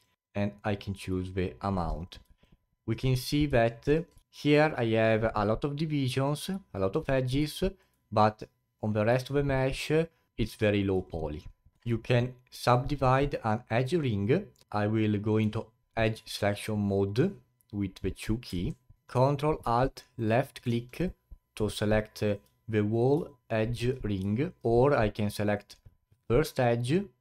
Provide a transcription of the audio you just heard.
and I can choose the amount. We can see that here I have a lot of divisions, a lot of edges, but on the rest of the mesh it's very low poly. You can subdivide an edge ring. I will go into edge selection mode with the 2 key. Ctrl Alt left click to select the whole edge ring, or I can select first edge